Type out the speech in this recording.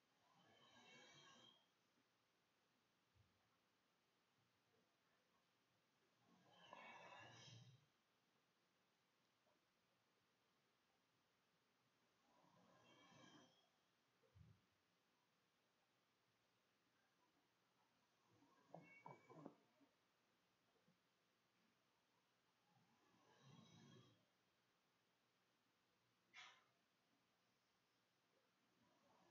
(no speech)